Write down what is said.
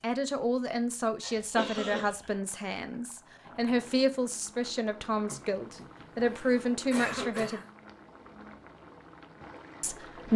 added to all the insults she had suffered at her husband's hands, and her fearful suspicion of Tom's guilt, it had proven too much for her to